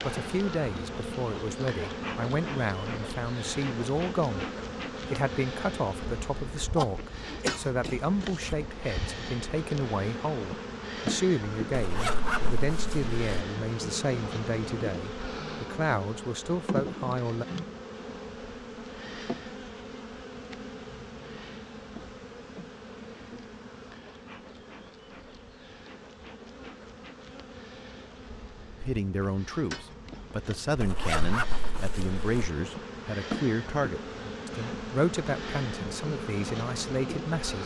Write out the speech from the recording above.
But a few days before it was ready, I went round and found the seed was all gone. It had been cut off at the top of the stalk, so that the umbel-shaped heads had been taken away whole, assuming again that the density of the air remains the same from day to day. The clouds will still float high or low. Hitting their own troops, but the southern cannon at the embrasures had a clear target. Wrote about planting some of these in isolated masses,